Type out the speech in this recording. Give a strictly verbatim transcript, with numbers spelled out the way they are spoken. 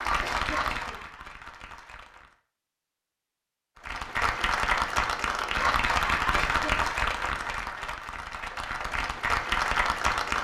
(no speech)